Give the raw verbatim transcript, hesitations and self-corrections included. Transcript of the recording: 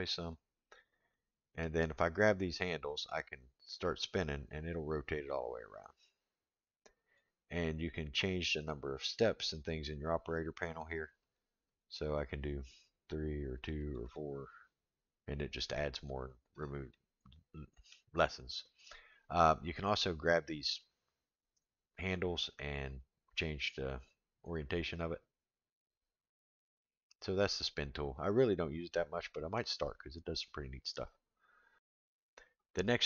some. And then if I grab these handles, I can start spinning and it'll rotate it all the way around. And you can change the number of steps and things in your operator panel here. So I can do three or two or four, and it just adds more remove lessons. Uh, you can also grab these handles and change the orientation of it. So that's the spin tool. I really don't use it that much, but I might start because it does some pretty neat stuff. The next